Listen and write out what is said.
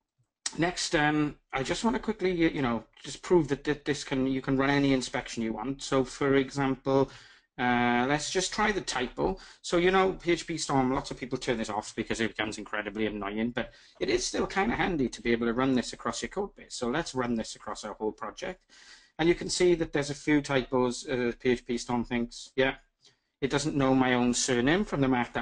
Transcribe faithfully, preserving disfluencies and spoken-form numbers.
next, um, I just want to quickly, you know, just prove that, that this can, you can run any inspection you want. So for example, uh, let's just try the typo. So, you know, P H P Storm, lots of people turn this off because it becomes incredibly annoying, but it is still kind of handy to be able to run this across your code base. So let's run this across our whole project. And you can see that there's a few typos, uh, P H P Storm thinks, yeah, it doesn't know my own surname from the markdown